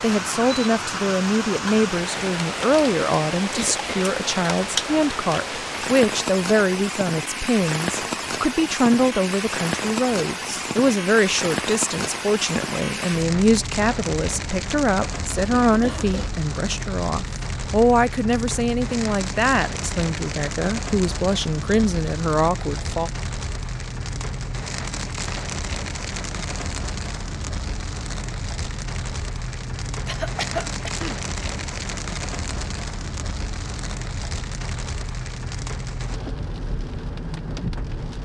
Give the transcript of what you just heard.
They had sold enough to their immediate neighbors during the earlier autumn to secure a child's handcart, which, though very weak on its pins, could be trundled over the country roads. It was a very short distance, fortunately, and the amused capitalist picked her up, set her on her feet, and brushed her off. "Oh, I could never say anything like that," exclaimed Rebecca, who was blushing crimson at her awkward fall.